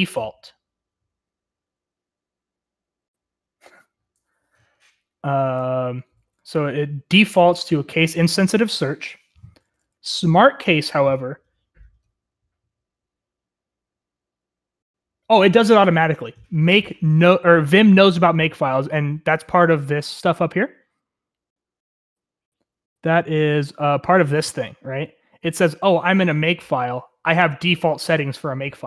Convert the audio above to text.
default. So it defaults to a case-insensitive search. Smart Case, however, it does it automatically. Vim knows about makefiles, and that's part of this stuff up here. That is part of this thing, right? It says, oh, I'm in a makefile. I have default settings for a makefile.